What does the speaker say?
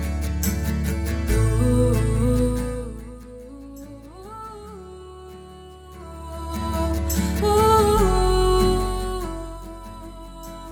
(no speech)